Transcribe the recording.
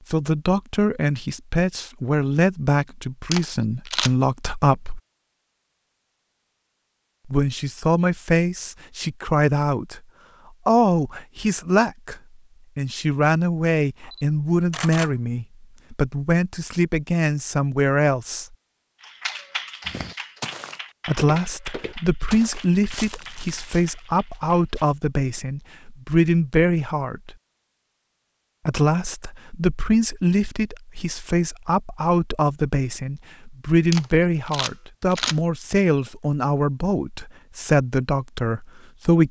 So the doctor and his pets were led back to prison and locked up. When she saw my face, she cried out, "Oh, his leg!" And she ran away and wouldn't marry me, but went to sleep again somewhere else. At last, the prince lifted his face up out of the basin, breathing very hard. "Stop more sails on our boat," said the doctor, "so we